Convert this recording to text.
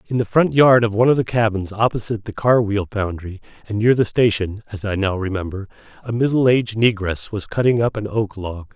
In the front yard of one of the cabins opposite the car wheel foundry and near the station, as I now remember, a middle-aged negress was cutting up an oak log.